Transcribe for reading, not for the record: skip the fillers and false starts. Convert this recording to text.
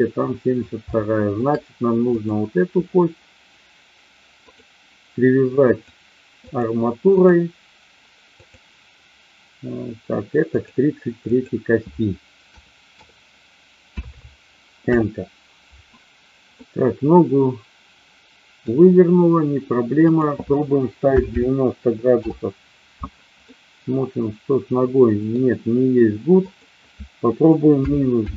Там 72. Значит, нам нужно вот эту кость привязать арматурой. Так, это к 33 кости. Enter. Так, ногу вывернула, не проблема. Пробуем ставить 90 градусов. Смотрим, что с ногой. Нет, не есть гуд. Попробуем минус